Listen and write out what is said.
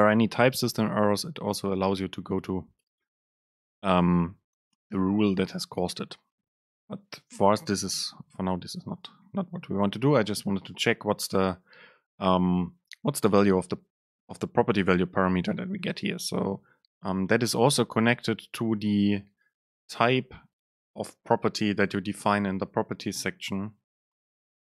are any type system errors, it also allows you to go to the rule that has caused it. But for us, this is not what we want to do. I just wanted to check what's the value of the property value parameter that we get here. So that is also connected to the type of property that you define in the properties section.